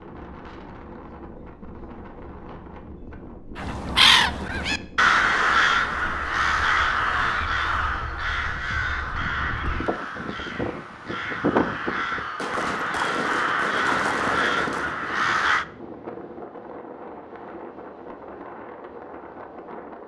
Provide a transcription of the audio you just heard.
(no speech)